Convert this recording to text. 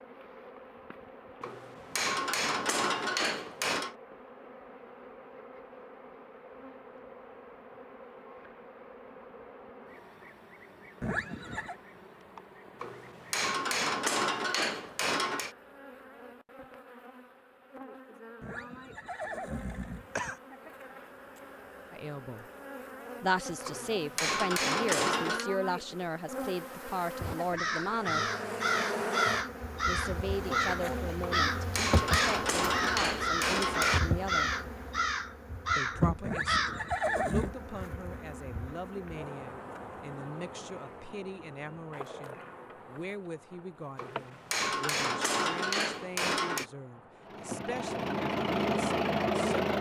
That is to say, for 20 years, Monsieur Lacheneur has played the part of Lord of the Manor. They surveyed each other for a moment, each expecting perhaps an insult from the other. A proper Escort looked upon her as a lovely maniac, and the mixture of pity and admiration wherewith he regarded her was a strange thing to observe, especially after he had seen certain